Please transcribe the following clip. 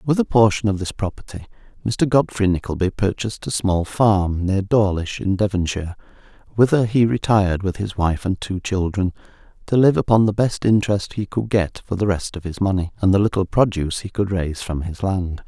With a portion of this property, Mr. Godfrey Nickleby purchased a small farm near Dawlish in Devonshire, whither he retired with his wife and 2 children, to live upon the best interest he could get for the rest of his money, and the little produce he could raise from his land.